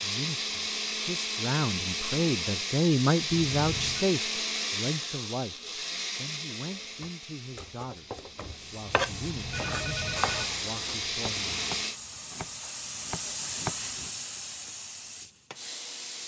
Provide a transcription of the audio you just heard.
Ministers kissed round and prayed that they might be vouchsafed length of life. Then he went in to his daughters, whilst the eunuchs and officials walked before him.